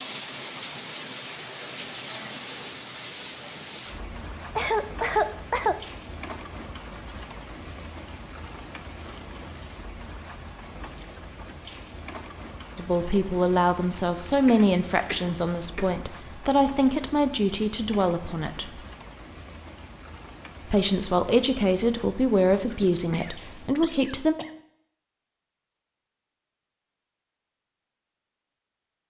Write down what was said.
People allow themselves so many infractions on this point that I think it my duty to dwell upon it. Patients well educated will beware of abusing it and will keep to them